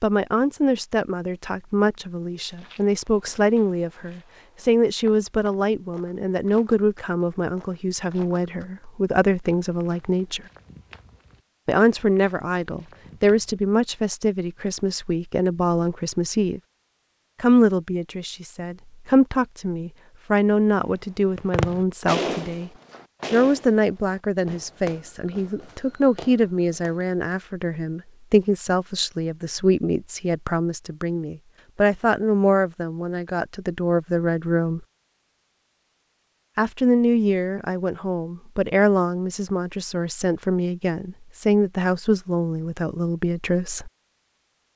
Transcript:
But my aunts and their stepmother talked much of Alicia, and they spoke slightingly of her, saying that she was but a light woman, and that no good would come of my Uncle Hugh's having wed her, with other things of a like nature. My aunts were never idle. There was to be much festivity Christmas week, and a ball on Christmas Eve. "Come, little Beatrice," she said, "come talk to me, for I know not what to do with my lone self today." Nor was the night blacker than his face, and he took no heed of me as I ran after him, thinking selfishly of the sweetmeats he had promised to bring me. But I thought no more of them when I got to the door of the Red Room. After the New Year I went home, but ere long Mrs. Montresor sent for me again, saying that the house was lonely without little Beatrice.